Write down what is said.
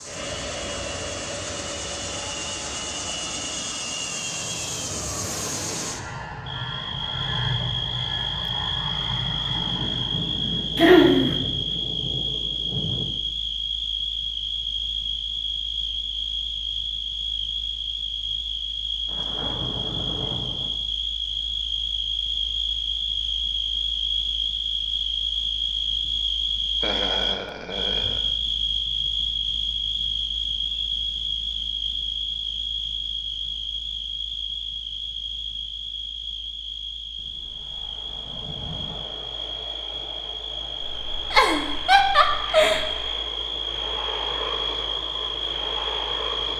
(no speech)